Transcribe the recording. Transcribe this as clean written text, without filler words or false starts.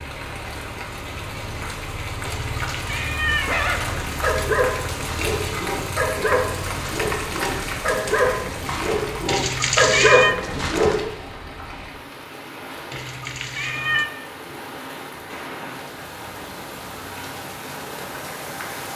(no speech)